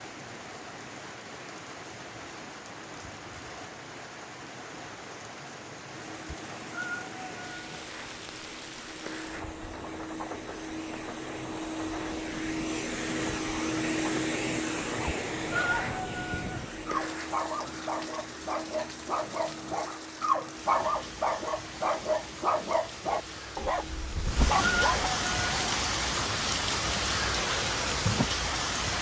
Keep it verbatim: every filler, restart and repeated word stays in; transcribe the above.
(no speech)